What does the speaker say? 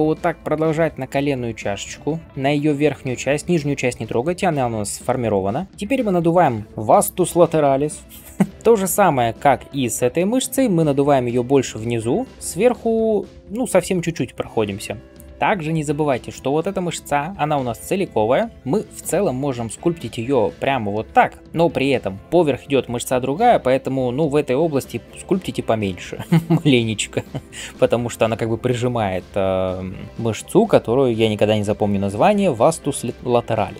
Вот так продолжать на коленную чашечку, на ее верхнюю часть, нижнюю часть не трогайте, она у нас сформирована. Теперь мы надуваем vastus lateralis. То же самое, как и с этой мышцей, мы надуваем ее больше внизу, сверху, ну, совсем чуть-чуть проходимся. Также не забывайте, что вот эта мышца, она у нас целиковая, мы в целом можем скульптить ее прямо вот так, но при этом поверх идет мышца другая, поэтому, ну, в этой области скульптите поменьше, маленечко, потому что она как бы прижимает мышцу, которую я никогда не запомню название, vastus lateralis.